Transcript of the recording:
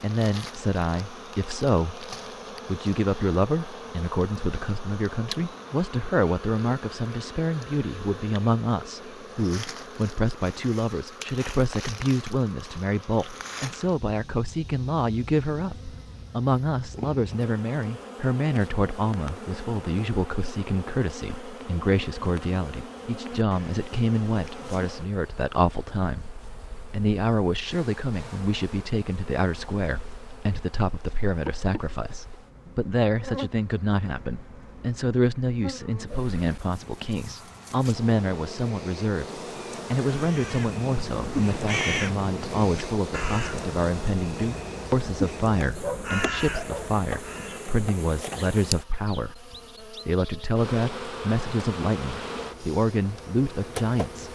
"And then," said I, "if so, would you give up your lover, in accordance with the custom of your country?" was to her what the remark of some despairing beauty would be among us, who, when pressed by 2 lovers, should express a confused willingness to marry both. "And so by our Kosekin law you give her up. Among us, lovers never marry." Her manner toward Alma was full of the usual Kosekin courtesy and gracious cordiality. Each jom as it came and went brought us nearer to that awful time, and the hour was surely coming when we should be taken to the outer square, and to the top of the pyramid of sacrifice. But there, such a thing could not happen, and so there is no use in supposing an impossible case. Alma's manner was somewhat reserved, and it was rendered somewhat more so from the fact that her mind was always full of the prospect of our impending doom. Horses of fire, and ships of fire. Printing was letters of power. The electric telegraph, messages of lightning. The organ, lute of giants.